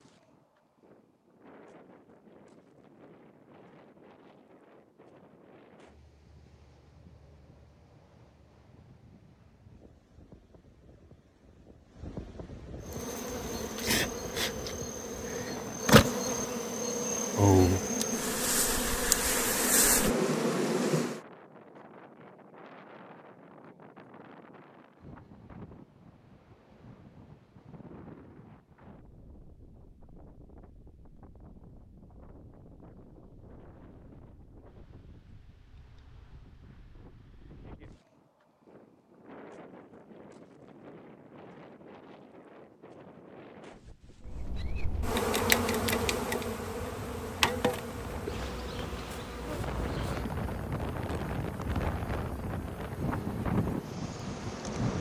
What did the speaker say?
(no speech)